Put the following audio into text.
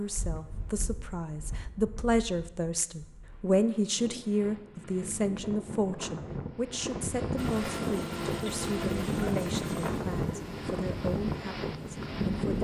herself the surprise, the pleasure of Thurston, when he should hear of the accession of fortune, which should set them both free to pursue their new relations and plans for their own happiness and for